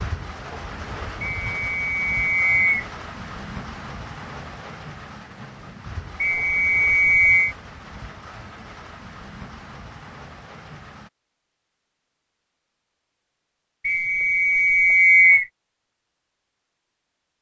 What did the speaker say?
(no speech)